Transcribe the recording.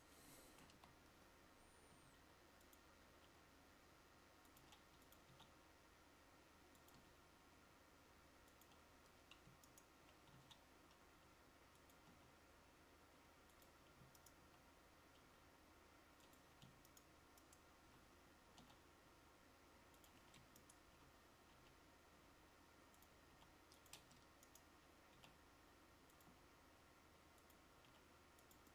(no speech)